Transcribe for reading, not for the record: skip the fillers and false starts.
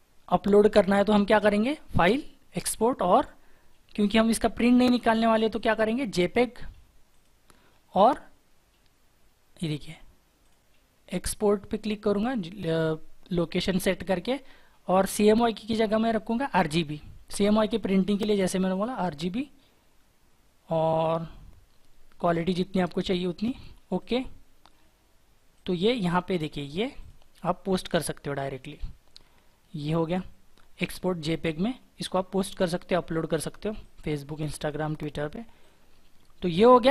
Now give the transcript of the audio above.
Upload करना है तो हम क्या करेंगे, फाइल एक्सपोर्ट, और क्योंकि हम इसका प्रिंट नहीं निकालने वाले तो क्या करेंगे, जेपेग, और ये देखिए एक्सपोर्ट पे क्लिक करूंगा लोकेशन सेट करके, और CMYK की जगह मैं रखूंगा RGB। CMYK प्रिंटिंग के लिए जैसे मैंने बोला RGB, और क्वालिटी जितनी आपको चाहिए उतनी, ओके। तो ये यहाँ पे देखिए, ये आप पोस्ट कर सकते हो डायरेक्टली। ये हो गया एक्सपोर्ट जेपेग में, इसको आप पोस्ट कर सकते हो, अपलोड कर सकते हो फेसबुक, इंस्टाग्राम, ट्विटर पे। तो ये हो गया